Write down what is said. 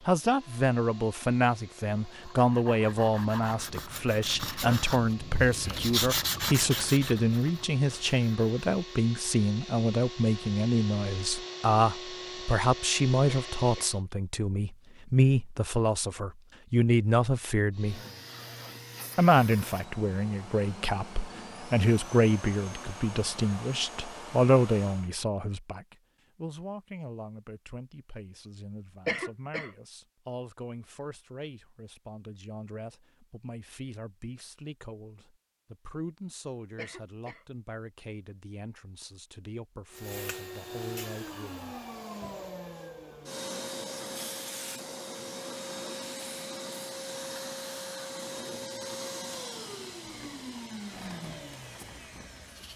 Has that venerable fanatic then gone the way of all monastic flesh and turned persecutor? He succeeded in reaching his chamber without being seen and without making any noise. Ah, perhaps she might have taught something to me, the philosopher. You need not have feared me. A man in fact wearing a grey cap, and whose grey beard could be distinguished, although they only saw his back, was walking along about 20 paces in advance of Marius. "All's going first-rate," responded Jondrette, "but my feet are beastly cold." The prudent soldiers had locked and barricaded the entrances to the upper floors of the whole room.